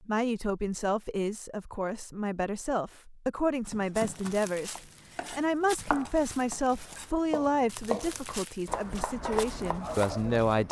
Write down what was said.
My utopian self is, of course, my better self, according to my best endeavors. And I must confess myself fully alive to the difficulties of the situation. Who has no idea